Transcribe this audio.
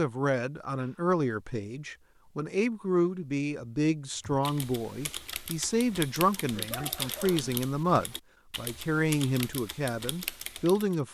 have read on an earlier page, when Abe grew to be a big, strong boy, he saved a drunken man from freezing in the mud by carrying him to a cabin, building a